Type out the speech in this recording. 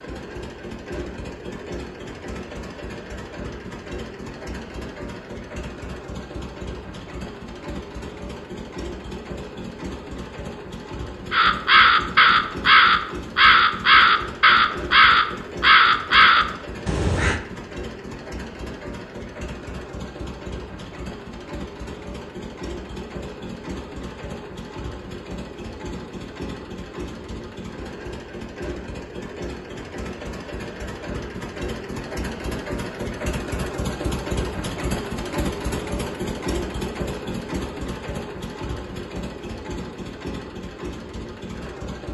(no speech)